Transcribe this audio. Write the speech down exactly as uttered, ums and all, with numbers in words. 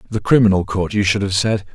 The criminal court, you should have said.